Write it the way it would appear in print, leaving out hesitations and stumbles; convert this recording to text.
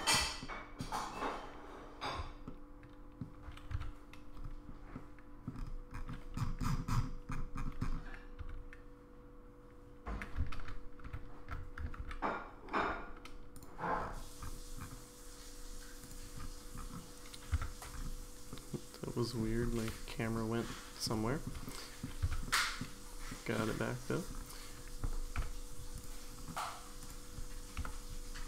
That was weird, my camera went somewhere. Got it back though.